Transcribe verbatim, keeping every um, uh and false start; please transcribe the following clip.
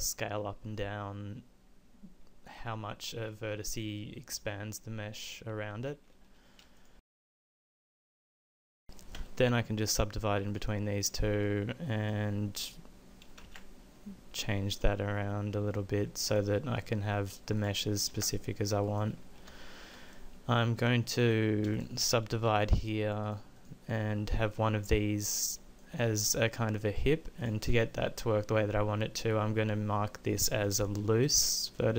scale up and down how much a vertex expands the mesh around it. Then I can just subdivide in between these two and change that around a little bit so that I can have the mesh as specific as I want. I'm going to subdivide here and have one of these as a kind of a hip, and to get that to work the way that I want it to, I'm going to mark this as a loose vertex.